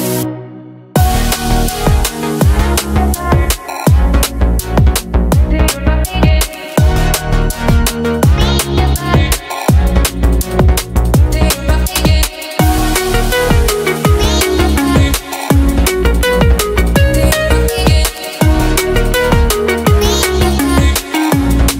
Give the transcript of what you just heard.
(no speech)